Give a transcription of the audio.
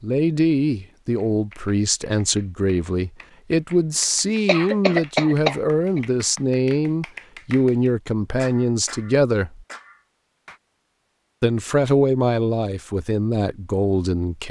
"Lady," the old priest answered gravely, "it would seem that you have earned this name, you and your companions together." "Then fret away my life within that golden cage."